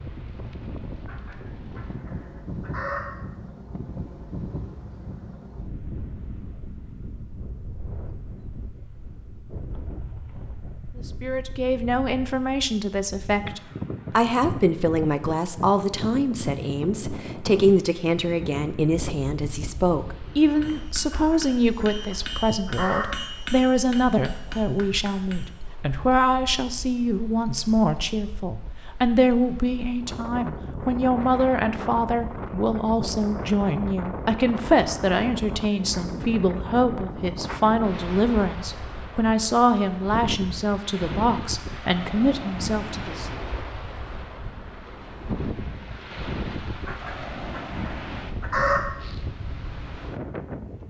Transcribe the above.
The spirit gave no information to this effect. I have been filling my glass all the time, said Ames, taking the decanter again in his hand as he spoke. Even supposing you quit this present world, there is another where we shall meet, and where I shall see you once more cheerful, and there will be a time when your mother and father will also join you. I confess that I entertained some feeble hope of his final deliverance when I saw him lash himself to the box and commit himself to the sea.